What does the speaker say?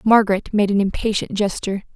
Margaret made an impatient gesture.